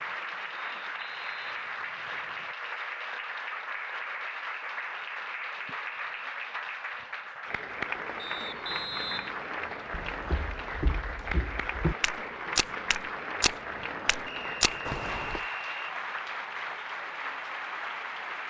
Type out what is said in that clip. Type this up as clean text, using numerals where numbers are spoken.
(no speech)